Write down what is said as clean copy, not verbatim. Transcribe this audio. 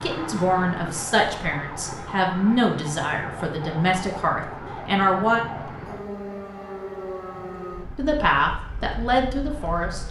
Kittens born of such parents have no desire for the domestic hearth and are what? To the path that led through the forest